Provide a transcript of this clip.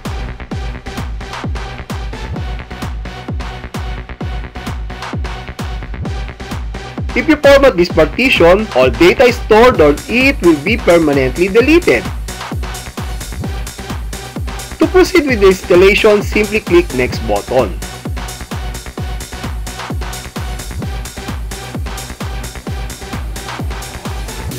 If you format this partition, all data stored on it will be permanently deleted. To proceed with the installation, simply click Next button.